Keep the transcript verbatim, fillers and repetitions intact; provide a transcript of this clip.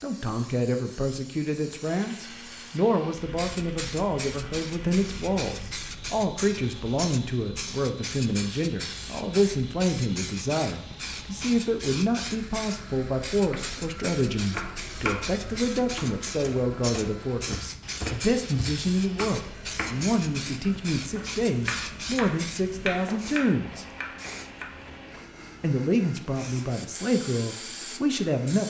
No tomcat ever persecuted its rats, nor was the barking of a dog ever heard within its walls. All creatures belonging to it were of the feminine gender. All this inflamed him with desire to see if it would not be possible by force or stratagem to effect the reduction of so well guarded a fortress. The best musician in the world, and one who was to teach me in six days more than six thousand tunes. And the leavings brought me by the slave girl, we should have enough